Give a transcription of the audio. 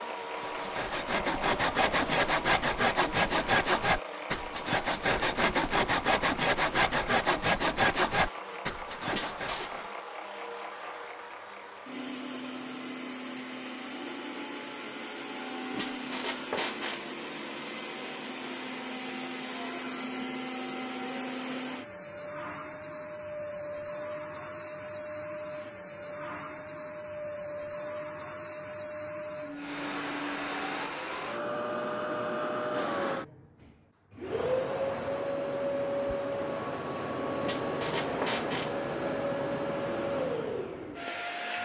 (no speech)